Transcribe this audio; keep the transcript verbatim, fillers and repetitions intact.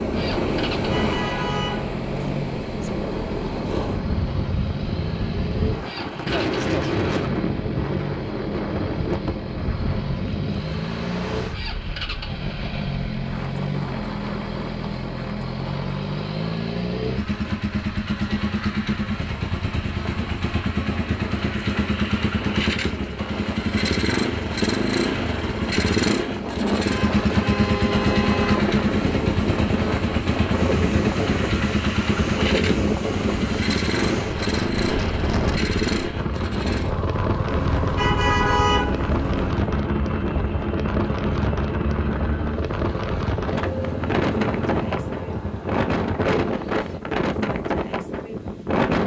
(no speech)